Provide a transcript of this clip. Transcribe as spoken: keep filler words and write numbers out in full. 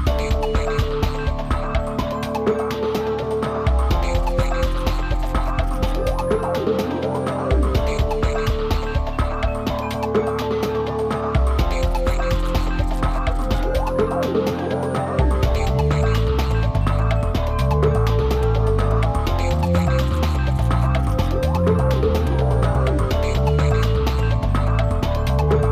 (no speech)